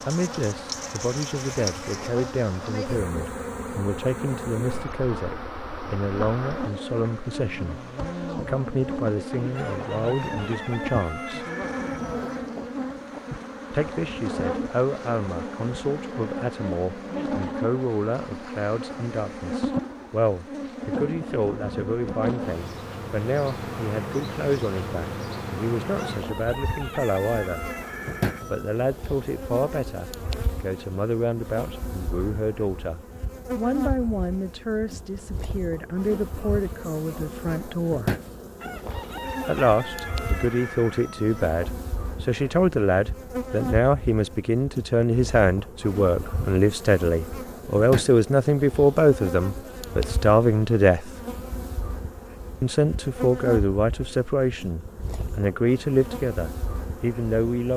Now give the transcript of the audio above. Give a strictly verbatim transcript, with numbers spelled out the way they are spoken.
Amid this, the bodies of the dead were carried down from the pyramid and were taken to the Mister Kozak in a long and solemn procession, accompanied by the singing of loud and dismal chants. "Take this," she said, "O Alma, consort of Atamor and co-ruler of clouds and darkness." Well, the goody thought that a very fine thing, but now he had good clothes on his back, and he was not such a bad-looking fellow either. But the lad thought it far better to go to Mother Roundabout and woo her daughter. One by one, the tourists disappeared under the portico of the front door. At last, the goody thought it too bad, so she told the lad that now he must begin to turn his hand to work and live steadily, or else there was nothing before both of them but starving to death. Consent to forego the right of separation and agree to live together, even though we love